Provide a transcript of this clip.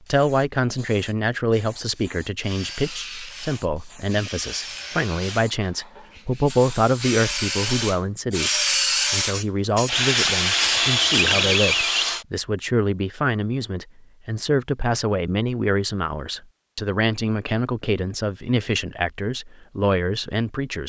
Tell why concentration naturally helps the speaker to change pitch, tempo, and emphasis. Finally, by chance, Popopo thought of the Earth people who dwell in cities, and so he resolved to visit them and see how they live. This would surely be fine amusement, and serve to pass away many wearisome hours. To the ranting, mechanical cadence of inefficient actors, lawyers, and preachers,